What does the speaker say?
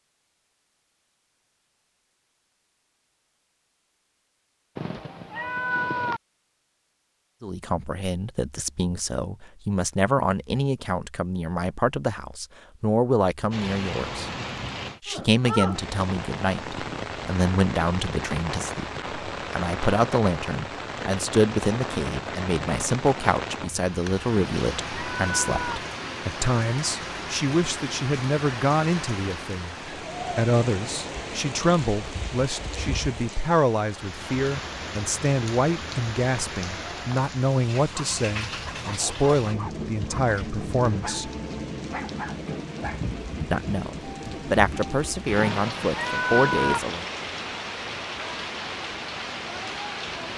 Comprehend that this being so, you must never on any account come near my part of the house, nor will I come near yours. She came again to tell me good night, and then went down to the train to sleep. And I put out the lantern, and stood within the cave, and made my simple couch beside the little rivulet, and slept. At times, she wished that she had never gone into the affair. At others, she trembled lest she should be paralyzed with fear, and stand white and gasping, not knowing what to say, and spoiling the entire performance. Not know, but after persevering on foot for 4 days alone,